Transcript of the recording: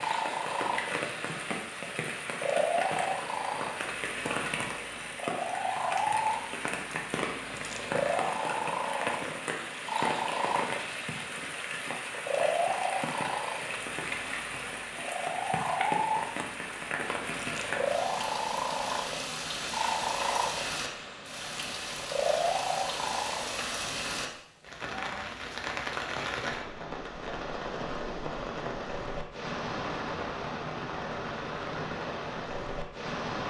(no speech)